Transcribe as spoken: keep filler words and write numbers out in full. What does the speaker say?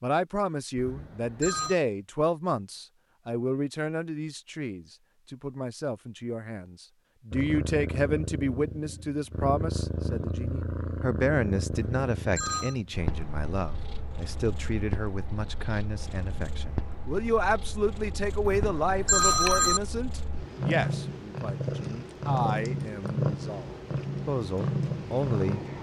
But I promise you that this day, twelve months, I will return under these trees to put myself into your hands. Do you take heaven to be witness to this promise? Said the genie. Her barrenness did not affect any change in my love. I still treated her with much kindness and affection. Will you absolutely take away the life of a poor innocent? Yes, replied the genie. I am resolved. Proposal only